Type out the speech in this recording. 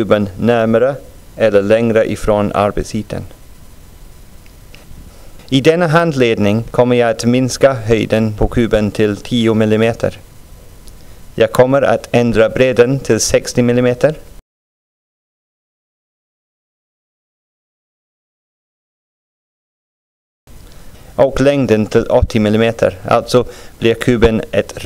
närmare eller längre ifrån arbetsytan. I denna handledning kommer jag att minska höjden på kuben till 10 mm. Jag kommer att ändra bredden till 60 mm. Och längden till 80 mm, alltså blir kuben ett